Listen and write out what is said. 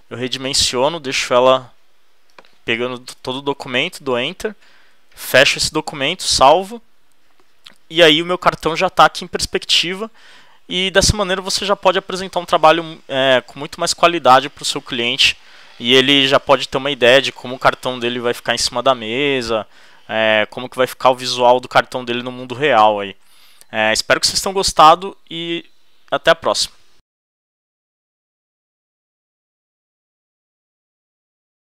eu redimensiono, deixo ela pegando todo o documento, dou Enter, fecho esse documento, salvo, e aí o meu cartão já está aqui em perspectiva, e dessa maneira você já pode apresentar um trabalho com muito mais qualidade para o seu cliente, e ele já pode ter uma ideia de como o cartão dele vai ficar em cima da mesa, como que vai ficar o visual do cartão dele no mundo real aí. Espero que vocês tenham gostado e até a próxima.